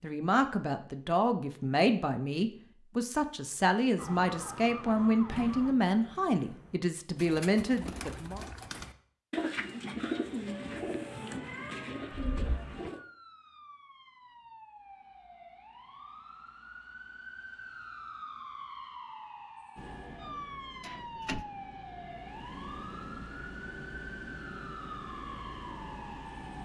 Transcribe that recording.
The remark about the dog, if made by me, was such a sally as might escape one when painting a man highly. It is to be lamented that